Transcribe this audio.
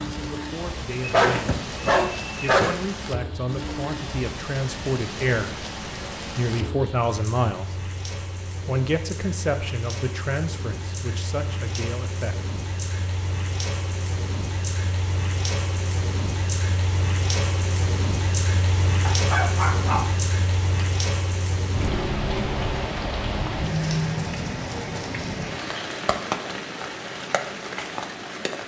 The fourth day of Advent. If one reflects on the quantity of transported air, nearly 4,000 miles, one gets a conception of the transference which such a gale effects.